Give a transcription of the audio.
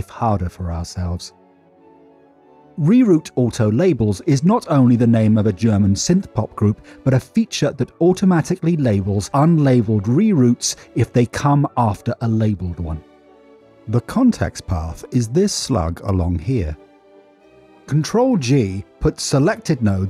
harder for ourselves. Reroute Auto Labels is not only the name of a German synth-pop group, but a feature that automatically labels unlabeled reroutes if they come after a labeled one. The context path is this slug along here. Ctrl-G puts selected nodes